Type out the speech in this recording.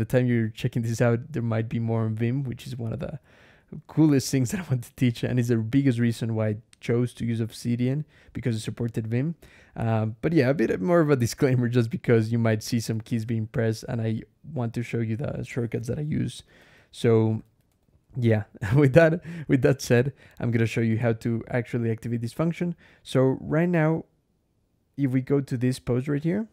the time you're checking this out, there might be more on Vim, which is one of the coolest things that I want to teach, and it's the biggest reason why I chose to use Obsidian, because it supported Vim. But yeah, a bit more of a disclaimer, just because you might see some keys being pressed, and I want to show you the shortcuts that I use. So yeah, with that said, I'm gonna show you how to actually activate this function. So right now, if we go to this post right here,